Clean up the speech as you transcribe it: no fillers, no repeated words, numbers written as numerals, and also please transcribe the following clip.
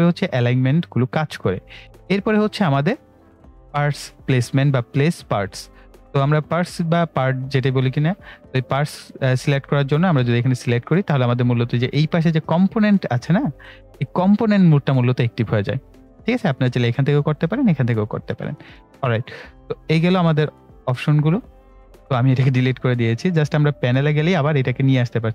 হচ্ছে অ্যালাইনমেন্টগুলো কাজ করে। এরপরে হচ্ছে আমাদের পার্টস প্লেসমেন্ট বা প্লেস পার্টস। তো আমরা পার্টস বা পার্ট যেটা বলি কিনা, তো এই পার্টস সিলেক্ট করার জন্য আমরা যদি এখানে সিলেক্ট করি তাহলে আমাদের মূলত যে এই পাশে যে কম্পোনেন্ট আছে না, এই কম্পোনেন্ট মোডটা মূলত অ্যাক্টিভ হয়ে যায়। ঠিক আছে, আপনারা চাইলে এখান থেকেও করতে পারেন, এখান থেকেও করতে পারেন। অলরাইট, তো এই গেল আমাদের অপশনগুলো। তো আমি এটাকে ডিলিট করে দিয়েছি, জাস্ট আমরা প্যানেলে গেলেই আবার এটাকে নিয়ে আসতে পারছি।